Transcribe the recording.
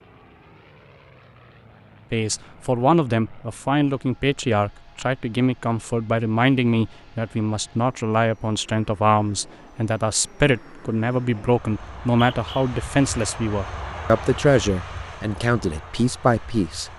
face. For one of them, a fine-looking patriarch tried to give me comfort by reminding me that we must not rely upon strength of arms, and that our spirit could never be broken, no matter how defenseless we were. Up the treasure and counted it piece by piece.